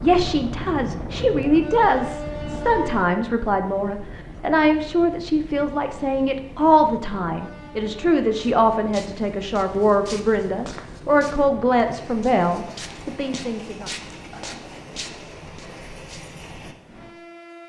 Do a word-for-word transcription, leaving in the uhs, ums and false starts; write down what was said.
Yes, she does. She really does. Sometimes, replied Laura, and I am sure that she feels like saying it all the time. It is true that she often had to take a sharp word from Brenda, or a cold glance from Belle, but these things did not...